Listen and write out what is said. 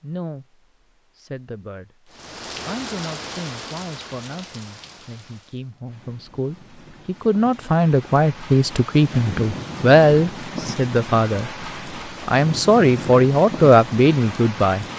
"No," said the bird. "I do not think twice for nothing." When he came home from school he could not find a quiet place to creep into. "Well," said the father, "I am sorry, for he ought to have bade me good bye."